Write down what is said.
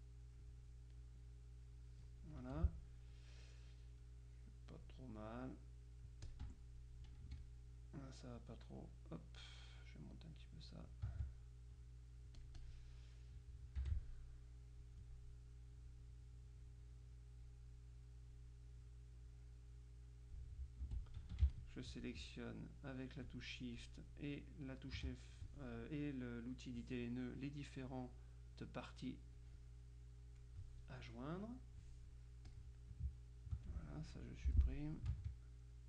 Voilà. Pas trop mal. Là, ça va pas trop. Hop, je vais monter un petit peu ça. Je sélectionne avec la touche Shift et la touche F et l'outil d'éditer les nœuds les différentes parties à joindre. Voilà, ça je supprime.